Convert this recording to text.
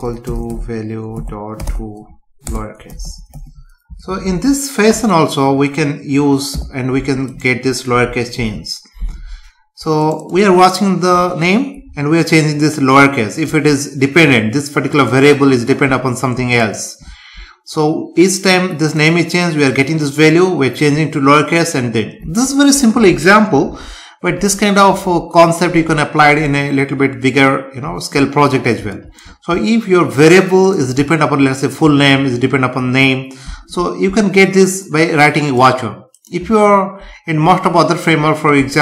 equal to value dot to lowercase. So in this fashion also we can use and we can get this lowercase change. So we are watching the name and we are changing this lowercase. If it is dependent, this particular variable is dependent upon something else. So each time this name is changed, we are getting this value, we are changing to lowercase, and then this is a very simple example, but this kind of concept you can apply it in a little bit bigger, scale project as well. So if your variable is dependent upon, let's say full name is dependent upon name, so you can get this by writing a watch on. If you are in most of other framework, for example,